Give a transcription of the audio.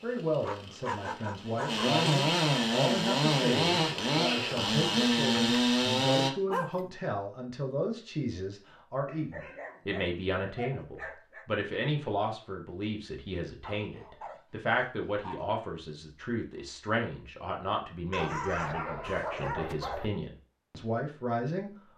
Very well then, said my friend's wife. All I have to say is that I shall take the children and go to a hotel until those cheeses are eaten. It may be unattainable, but if any philosopher believes that he has attained it, the fact that what he offers as the truth is strange ought not to be made a ground of objection to his opinion. His wife, rising,